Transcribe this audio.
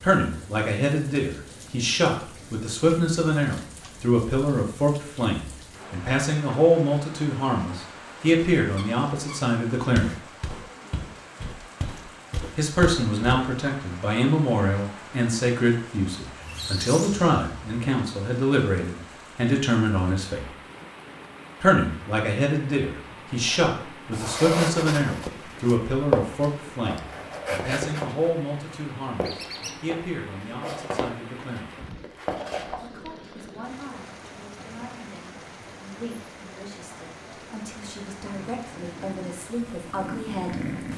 Turning like a headed deer, he shot with the swiftness of an arrow through a pillar of forked flame, and passing the whole multitude harmless, he appeared on the opposite side of the clearing. His person was now protected by immemorial and sacred usage, until the tribe and council had deliberated and determined on his fate. Turning like a headed deer, he shot with the swiftness of an arrow through a pillar of forked flame, and passing the whole multitude harmless, he appeared on the opposite side of the clearing. She caught his one eye and looked at him and winked maliciously until she was directly over the sleeper's ugly head.